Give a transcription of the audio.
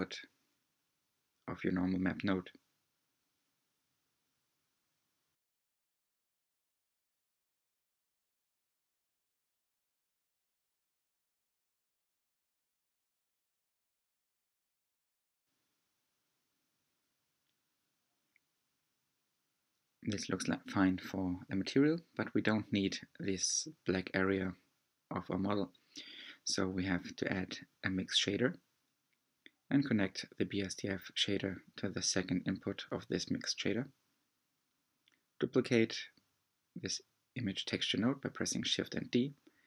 of your normal map node. This looks like fine for the material, but we don't need this black area of our model. So we have to add a mix shader and connect the BSDF shader to the second input of this mix shader. Duplicate this image texture node by pressing Shift and D